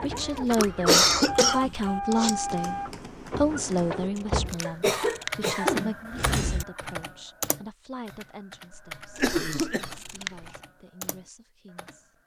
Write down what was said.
Richard Lowther, Viscount Lansdowne, owns Lowther in Westmoreland, which has a magnificent approach and a flight of entrance steps, just invite the ingress of kings.